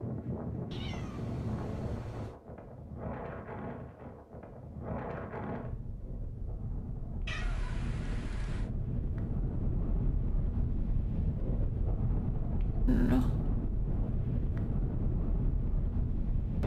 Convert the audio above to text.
No.